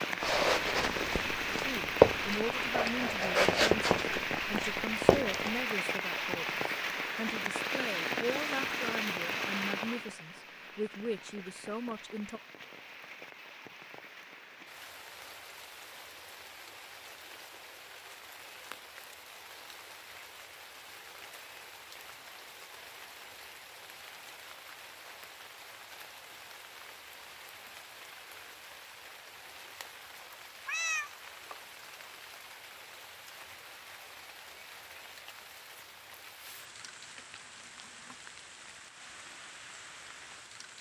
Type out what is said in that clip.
In order for that moon to be represented, and to consort measures for that purpose, and to display all that grandeur and magnificence with which he was so much intoxicated.